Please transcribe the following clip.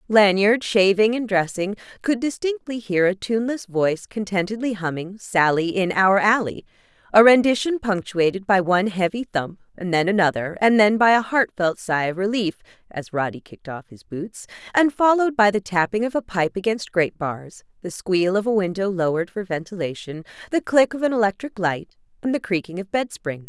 Lanyard, shaving and dressing, could distinctly hear a tuneless voice contentedly humming "Sally in Our Alley," a rendition punctuated by one heavy thump, and then another, and then by a heartfelt sigh of relief as Roddy kicked off his boots, and followed by the tapping of a pipe against grate bars, the squeal of a window lowered for ventilation, the click of an electric light, and the creaking of bed springs.